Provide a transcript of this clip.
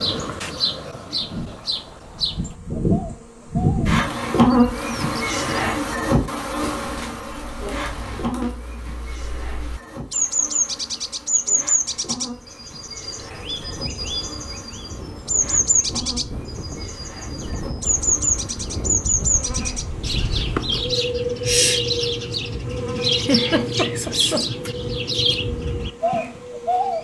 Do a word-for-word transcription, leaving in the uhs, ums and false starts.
Jesus.